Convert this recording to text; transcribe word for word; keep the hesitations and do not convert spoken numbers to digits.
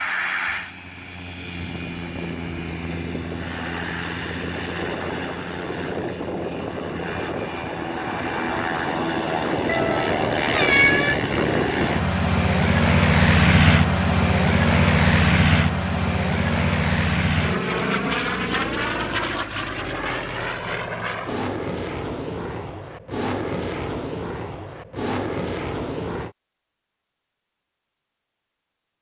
(no speech)